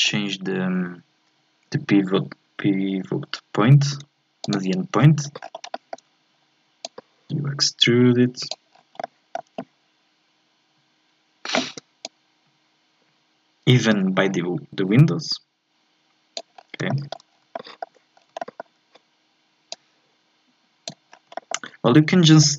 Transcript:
change the pivot point, not the end point. You extrude it. Even by the windows. Okay. Well, you can just